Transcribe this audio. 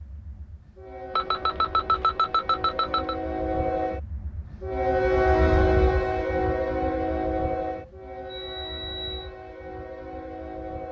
(no speech)